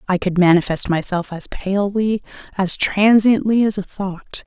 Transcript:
I could manifest myself as palely, as transiently as a thought.